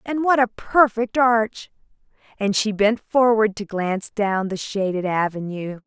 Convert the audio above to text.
And what a perfect arch! And she bent forward to glance down the shaded avenue.